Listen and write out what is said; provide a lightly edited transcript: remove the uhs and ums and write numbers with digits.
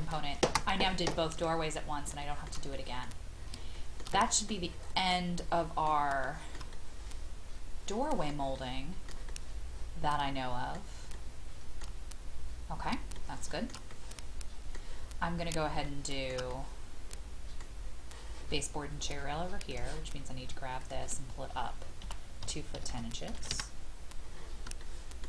component. I now did both doorways at once and I don't have to do it again. That should be the end of our doorway molding that I know of. Okay, that's good. I'm gonna go ahead and do baseboard and chair rail over here, which means I need to grab this and pull it up 2 foot 10 inches.